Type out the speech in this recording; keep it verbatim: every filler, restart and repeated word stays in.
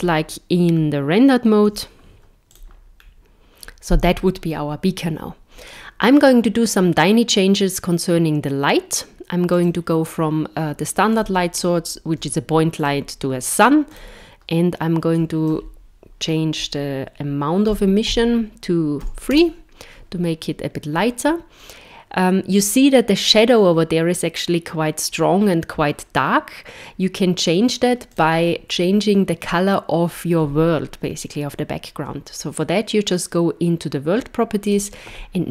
like in the rendered mode. So that would be our beaker now. I'm going to do some tiny changes concerning the light. I'm going to go from uh, the standard light source, which is a point light, to a sun. And I'm going to change the amount of emission to three to make it a bit lighter. Um, you see that the shadow over there is actually quite strong and quite dark. You can change that by changing the color of your world, basically of the background. So for that, you just go into the world properties and